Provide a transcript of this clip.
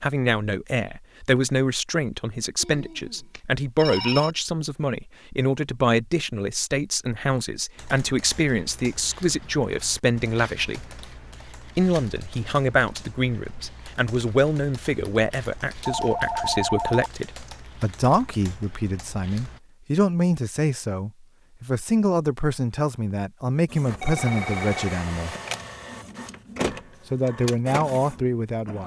Having now no heir, there was no restraint on his expenditures, and he borrowed large sums of money in order to buy additional estates and houses and to experience the exquisite joy of spending lavishly. In London, he hung about the green rooms and was a well-known figure wherever actors or actresses were collected. "A donkey?" repeated Simon. "You don't mean to say so. If a single other person tells me that, I'll make him a present of the wretched animal." So that they were now all three without wives.